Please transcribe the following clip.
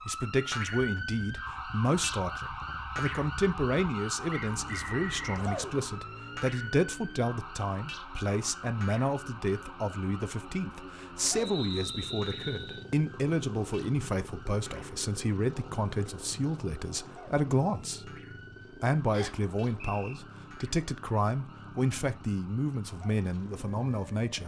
His predictions were indeed most startling, and the contemporaneous evidence is very strong and explicit that he did foretell the time, place and manner of the death of Louis XV several years before it occurred. Ineligible for any faithful post office since he read the contents of sealed letters at a glance, and by his clairvoyant powers detected crime, or in fact the movements of men and the phenomena of nature,